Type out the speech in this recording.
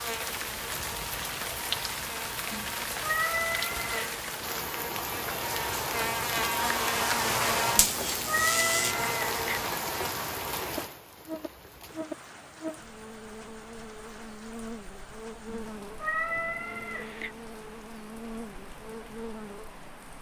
(no speech)